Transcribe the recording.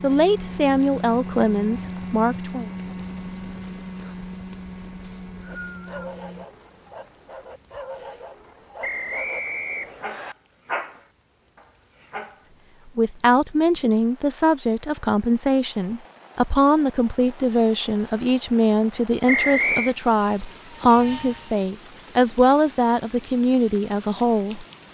The late Samuel L. Clemens, Mark Twain. Without mentioning the subject of compensation, upon the complete devotion of each man to the interest of the tribe hung his fate, as well as that of the community as a whole.